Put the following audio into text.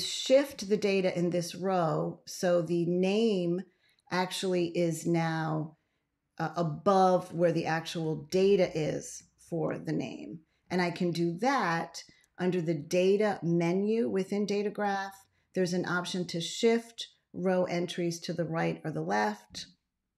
shift the data in this row so the name actually is now above where the actual data is for the name. And I can do that under the data menu within Data Graph. There's an option to shift row entries to the right or the left.